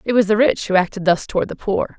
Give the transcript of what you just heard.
It was the rich who acted thus toward the poor.